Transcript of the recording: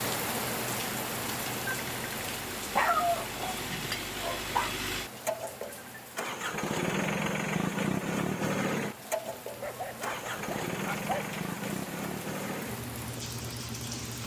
(no speech)